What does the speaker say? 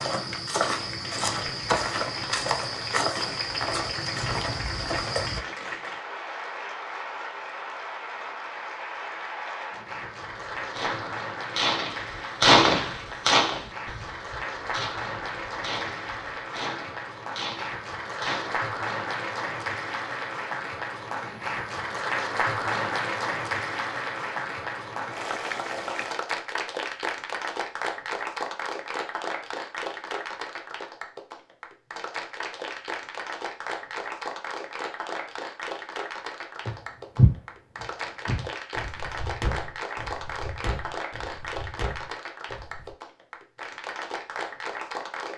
(no speech)